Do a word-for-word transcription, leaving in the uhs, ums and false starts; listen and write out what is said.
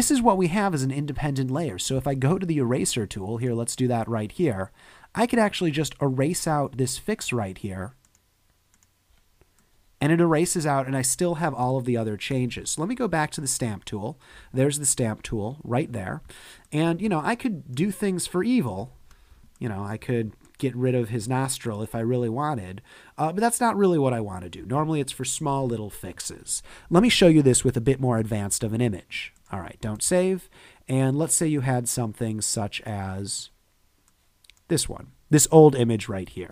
this is what we have as an independent layer. So if I go to the eraser tool here, let's do that right here. I could actually just erase out this fix right here. And it erases out, and I still have all of the other changes. So let me go back to the stamp tool. There's the stamp tool right there. And, you know, I could do things for evil. You know, I could get rid of his nostril if I really wanted, uh, but that's not really what I want to do. Normally it's for small little fixes. Let me show you this with a bit more advanced of an image. All right, don't save. And let's say you had something such as this one, this old image right here.